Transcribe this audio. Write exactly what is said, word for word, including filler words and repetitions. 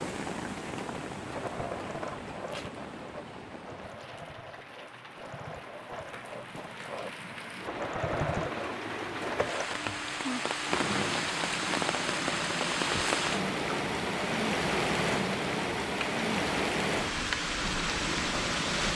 (no speech)